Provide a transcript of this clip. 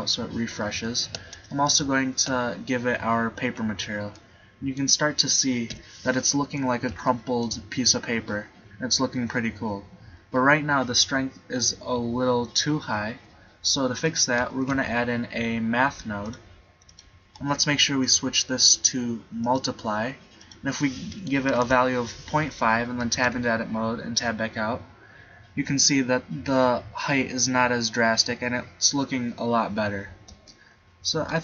so it refreshes. I'm also going to give it our paper material. You can start to see that it's looking like a crumpled piece of paper. It's looking pretty cool. But right now the strength is a little too high, so to fix that we're going to add in a math node. And let's make sure we switch this to multiply. And if we give it a value of 0.5 and then tab into edit mode and tab back out, you can see that the height is not as drastic and it's looking a lot better. So I